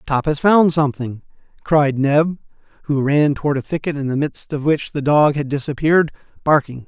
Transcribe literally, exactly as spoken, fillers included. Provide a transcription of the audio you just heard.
"Top has found something!" cried Neb, who ran toward a thicket in the midst of which the dog had disappeared, barking